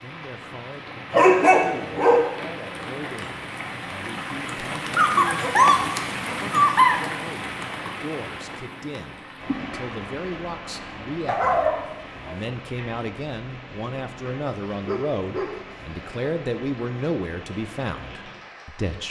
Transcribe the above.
Doors kicked in until the very rocks re-echoed. Men came out again, one after another on the road, and declared that we were nowhere to be found. Dead